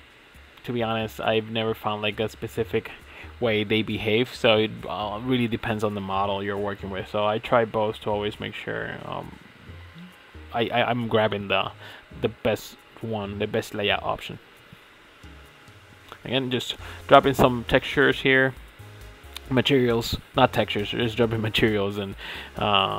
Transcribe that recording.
to be honest, I've never found like a specific way they behave, so it really depends on the model you're working with. So I try both to always make sure I'm grabbing the best one, the best layout option. Again, just dropping some textures here, materials, not textures, just dropping materials and